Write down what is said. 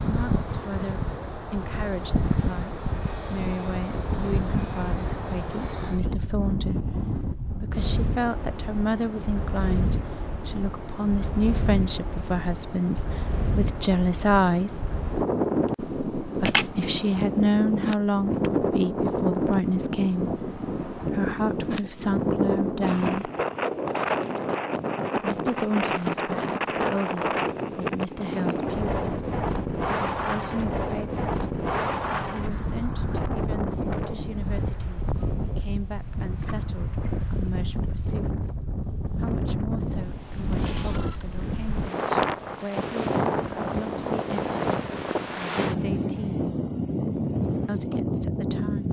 not rather encourage this heart, Mary Wade viewing her father's acquaintance with Mr. Thornton, because she felt that her mother was inclined to look upon this new friendship of her husband's with jealous eyes. But if she had known how long it would be before the brightness came, her heart would have sunk low down. Mr. Thornton was perhaps the oldest of Mr. Hale's pupils. He was certainly the favourite. If he was sent to even the Scottish universities, he came back unsettled for commercial pursuits. How much more so if he went to Oxford or Cambridge, where he could not be entered until he was 18, held against at the time.